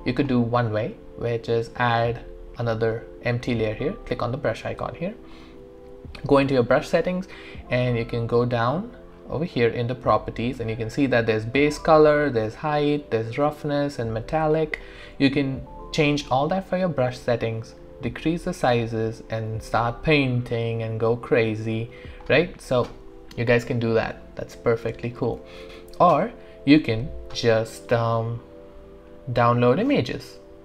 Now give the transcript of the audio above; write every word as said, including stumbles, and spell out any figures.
You could do one way, which is add another empty layer here. Click on the brush icon here, go into your brush settings, and you can go down over here into properties, and you can see that there's base color, there's height, there's roughness and metallic. You can change all that for your brush settings, decrease the sizes, and start painting and go crazy, right? So you guys can do that. That's perfectly cool. Or you can just um, download images.